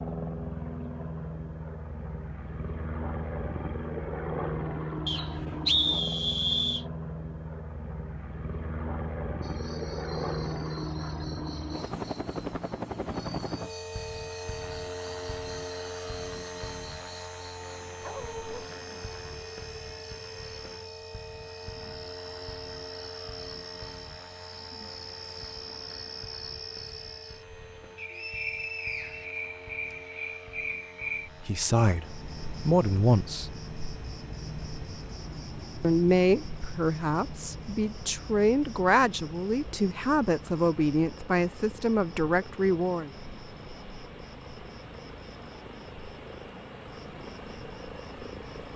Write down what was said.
He sighed, more than once. May, perhaps, be trained gradually to habits of obedience by a system of direct reward.